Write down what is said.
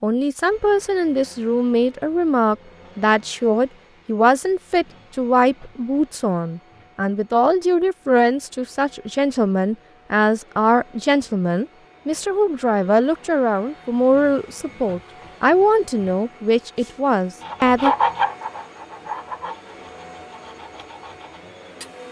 only some person in this room made a remark that showed he wasn't fit to wipe boots on. And with all due deference to such gentlemen as are gentlemen, Mr. Hoopdriver looked around for moral support. I want to know which it was.